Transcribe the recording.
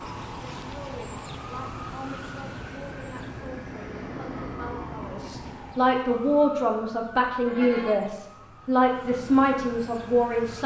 Like the war drums of battling universe, like the smitings of warring